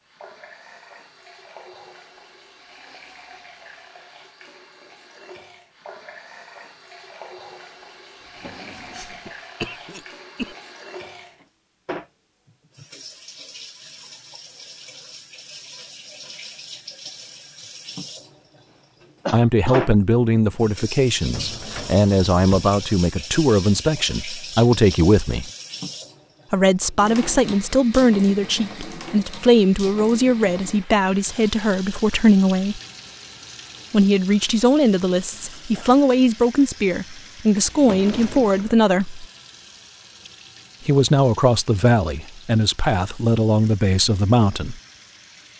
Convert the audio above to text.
I am to help in building the fortifications, and as I am about to make a tour of inspection, I will take you with me. A red spot of excitement still burned in either cheek, and it flamed to a rosier red as he bowed his head to her before turning away. When he had reached his own end of the lists, he flung away his broken spear, and Gascoigne came forward with another. He was now across the valley, and his path led along the base of the mountain.